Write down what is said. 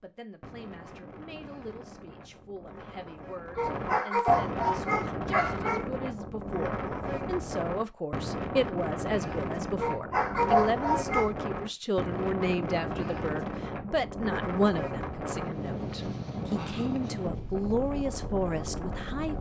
But then the playmaster made a little speech full of heavy words and said this was just as good as before. And so, of course, it was as good as before. 11 storekeepers' children were named after the bird, but not one of them could sing a note. He came into a glorious forest with high